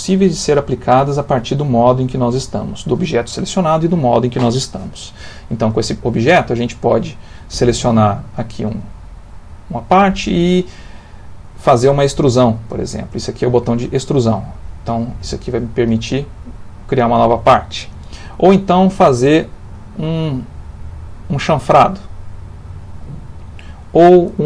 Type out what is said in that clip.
possíveis de ser aplicadas a partir do modo em que nós estamos, do objeto selecionado e do modo em que nós estamos. Então, com esse objeto, a gente pode selecionar aqui uma parte e fazer uma extrusão, por exemplo. Isso aqui é o botão de extrusão. Então, isso aqui vai me permitir criar uma nova parte. Ou então fazer um chanfrado. Ou